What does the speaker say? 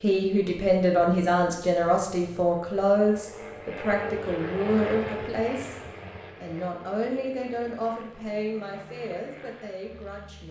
He who depended on his aunt's generosity for clothes, the practical ruler of the place. And not only they don't offer to pay my fares, but they grudge